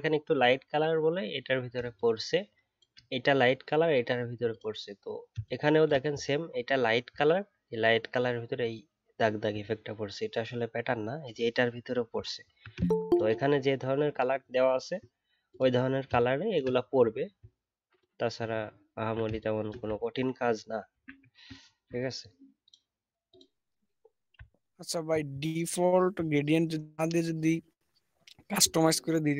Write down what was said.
এখানে একটু light colour বলে এটার ভিতরে পড়ছে, এটা লাইট কালার এটার ভিতরে পড়ছে। তো এখানেও দেখেন সেম, এটা লাইট কালার, এই লাইট কালারের ভিতরে এই দাগ দাগ ইফেক্টটা পড়ছে, এটা আসলে প্যাটার্ন না, এই যে এটার ভিতরেও পড়ছে। তো এখানে যে ধরনের কালার দেওয়া আছে ওই ধরনের কালারে এগুলা পড়বে, তাছাড়া আহামরি তেমন কোনো কঠিন কাজ না, ঠিক আছে। আচ্ছা ভাই, ডিফল্ট গ্রেডিয়েন্ট না দিয়ে যদি কাস্টমাইজ করে দিই